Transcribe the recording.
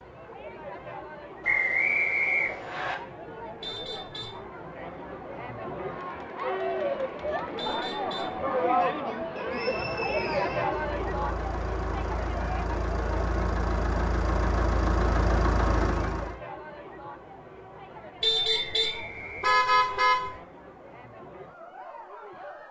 (no speech)